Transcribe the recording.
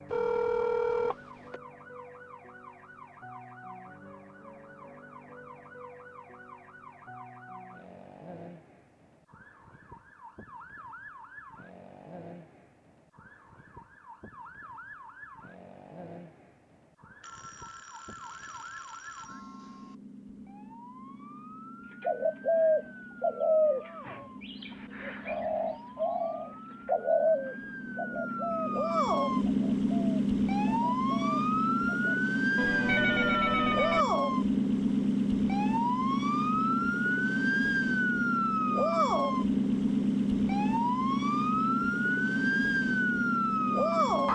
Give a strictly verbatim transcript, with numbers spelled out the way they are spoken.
(no speech)